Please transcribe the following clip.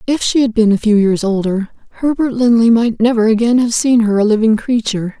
If she had been a few years older, Herbert Linley might never again have seen her a living creature.